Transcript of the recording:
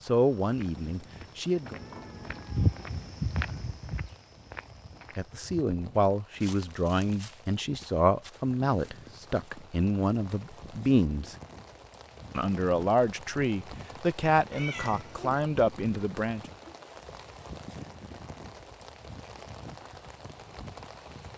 So one evening she had gone at the ceiling while she was drawing, and she saw a mallet stuck in one of the beams. Under a large tree the cat and the cock climbed up into the branches.